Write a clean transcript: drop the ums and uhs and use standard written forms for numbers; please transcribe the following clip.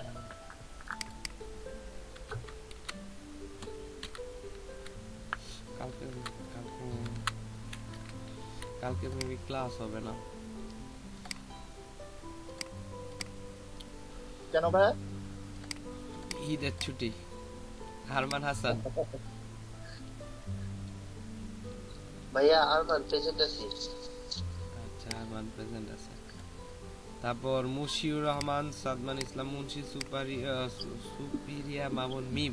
কালকে maybe class হবে না। কেন ভাই? ঈদের ছুটি। আরমান হাসান ভাইয়া আরমান প্রেজেন্ট আছে। আচ্ছা আরমান প্রেজেন্ট আছে। তারপর মুশিউর রহমান, সাদমান ইসলাম, মুন্সি সুপিরিয়া মামুন মিম।